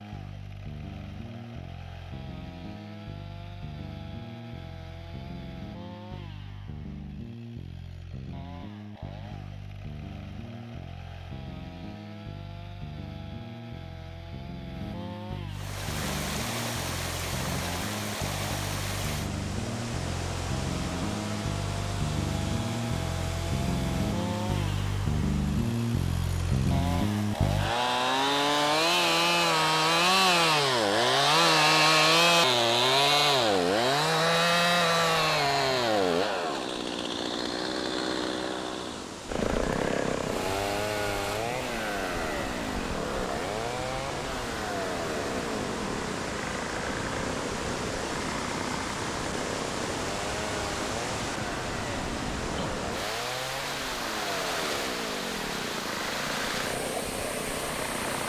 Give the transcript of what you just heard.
(no speech)